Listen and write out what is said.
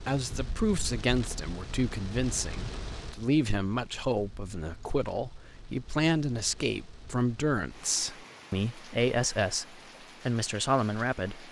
as the proofs against him were too convincing to leave him much hope of an acquittal, he planned an escape from durance. Me, ASS, and Mr. Solomon Rapid